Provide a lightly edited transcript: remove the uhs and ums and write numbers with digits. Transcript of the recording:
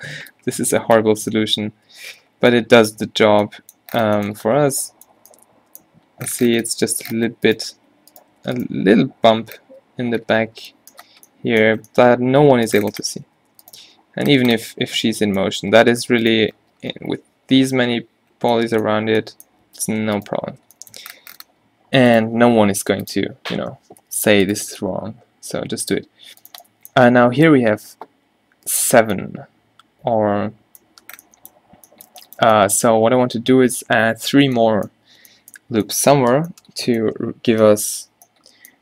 This is a horrible solution, but it does the job for us. See, it's just a little bump in the back here that no one is able to see. And even if she's in motion, that is really, with these many polys around it, it's no problem. And no one is going to, you know, say this is wrong. So just do it. Now here we have 7, or so what I want to do is add 3 more loops somewhere to give us